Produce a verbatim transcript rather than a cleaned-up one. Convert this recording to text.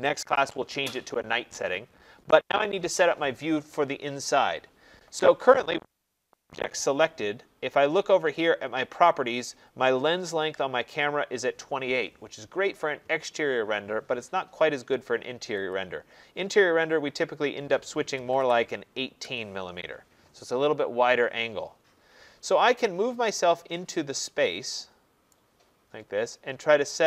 Next class we'll change it to a night setting. But now I need to set up my view for the inside. So currently, object selected, if I look over here at my properties, my lens length on my camera is at twenty-eight, which is great for an exterior render, but it's not quite as good for an interior render. Interior render, we typically end up switching more like an eighteen millimeter. So it's a little bit wider angle. So I can move myself into the space like this and try to set